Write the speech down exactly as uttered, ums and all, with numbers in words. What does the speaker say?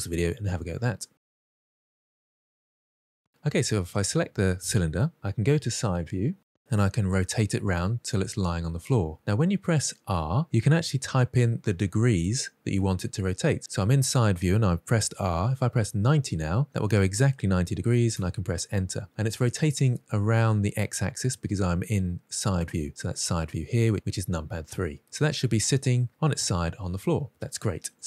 the video and have a go at that. Okay, so if I select the cylinder, I can go to side view and I can rotate it round till it's lying on the floor. Now when you press R, you can actually type in the degrees that you want it to rotate. So I'm in side view and I've pressed R. If I press ninety now, that will go exactly ninety degrees and I can press enter. And it's rotating around the x-axis because I'm in side view. So that's side view here, which is numpad three. So that should be sitting on its side on the floor. That's great.